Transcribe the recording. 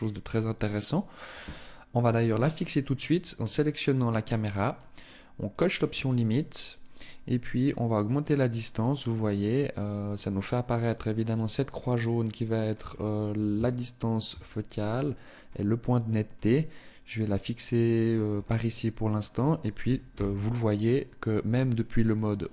chose de très intéressant. On va d'ailleurs la fixer tout de suite en sélectionnant la caméra. On coche l'option limite et puis on va augmenter la distance. Vous voyez, ça nous fait apparaître évidemment cette croix jaune qui va être la distance focale et le point de netteté. Je vais la fixer par ici pour l'instant et puis vous le voyez que même depuis le mode